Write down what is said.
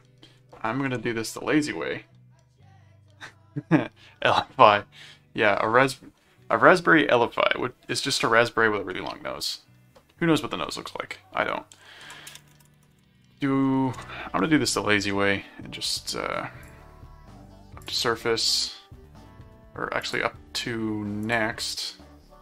I'm going to do this the lazy way. LFI. Yeah, a raspberry LFI is just a raspberry with a really long nose. Who knows what the nose looks like? I don't. I'm going to do this the lazy way and just up to surface, or actually up to next.